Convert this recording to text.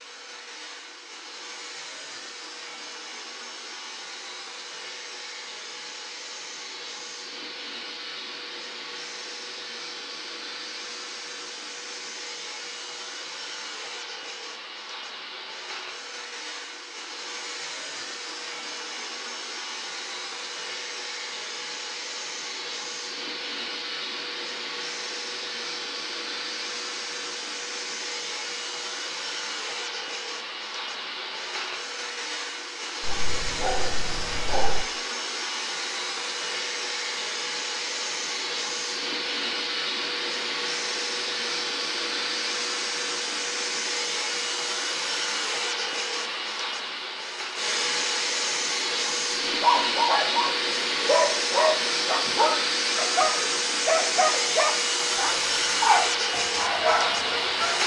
(no speech)